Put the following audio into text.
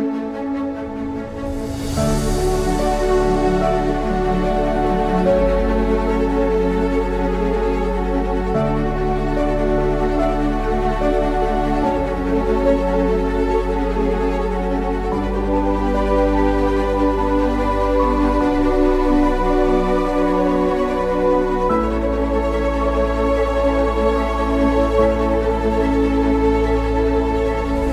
(no speech)